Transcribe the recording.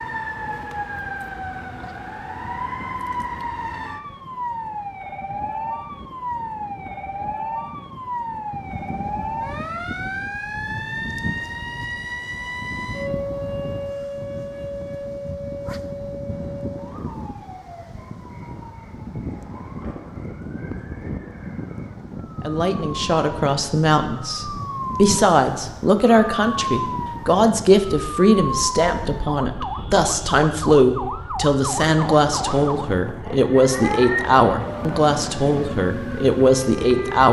And lightning shot across the mountains. Besides, look at our country. God's gift of freedom is stamped upon it. Thus time flew, till the sandglass told her it was the 8th hour. Glass told her it was the 8th hour.